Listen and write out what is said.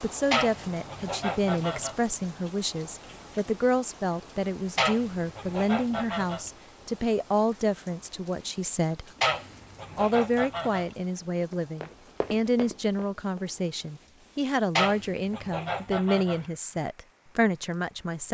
but so definite had she been in expressing her wishes that the girls felt that it was due her for lending her house to pay all deference to what she said. Although very quiet in his way of living, and in his general conversation, he had a larger income than many in his set. "Furniture much myself.